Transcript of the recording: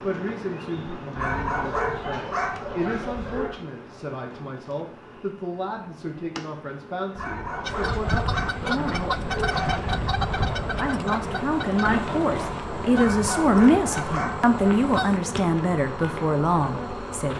But reason to it is unfortunate, said I to myself, that the lad has so taken our friend's fancy. I have lost Falcon, my horse. It is a sore mess of him. Something you will understand better before long, said